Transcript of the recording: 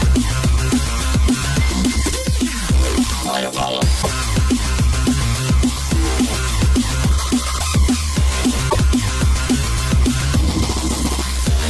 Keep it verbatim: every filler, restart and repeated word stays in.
(no speech)